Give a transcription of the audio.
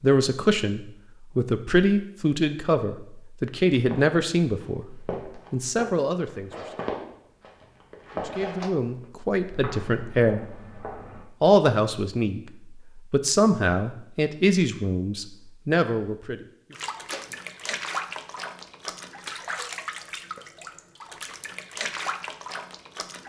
There was a cushion with a pretty fluted cover that Katie had never seen before, and several other things were scattered, which gave the room quite a different air. All the house was neat, but somehow Aunt Izzie's rooms never were pretty.